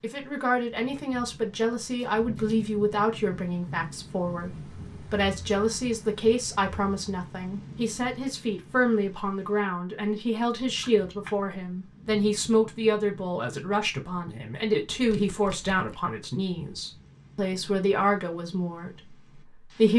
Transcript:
If it regarded anything else but jealousy, I would believe you without your bringing facts forward. But as jealousy is the case, I promise nothing." He set his feet firmly upon the ground, and he held his shield before him. Then he smote the other bull as it rushed upon him, and it too he forced down upon its knees, the place where the Argo was moored. The